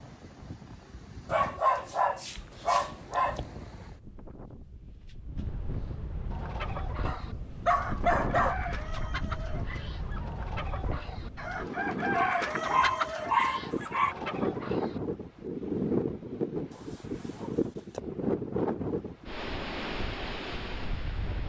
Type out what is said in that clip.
(no speech)